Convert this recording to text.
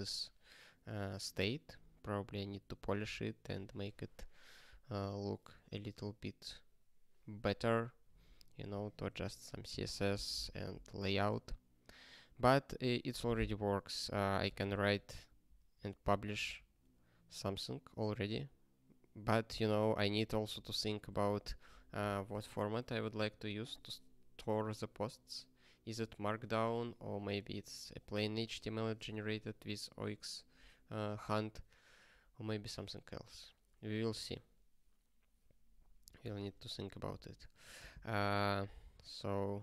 this state. Probably I need to polish it and make it look a little bit better, you know, to adjust some CSS and layout. But it already works. I can write and publish something already. But, you know, I need also to think about what format I would like to use to store the posts. Is it Markdown, or maybe it's a plain HTML generated with OX Hunt, or maybe something else. We will see. We'll need to think about it. So